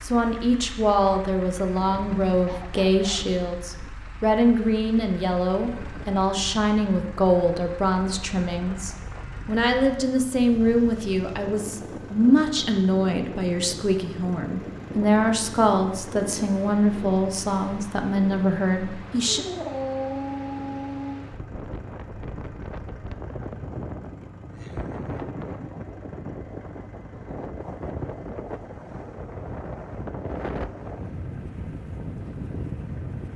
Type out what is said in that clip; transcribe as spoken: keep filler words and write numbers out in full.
So on each wall there was a long row of gay shields, red and green and yellow, and all shining with gold or bronze trimmings. When I lived in the same room with you, I was much annoyed by your squeaky horn. And there are skalds that sing wonderful songs that men never heard. You should...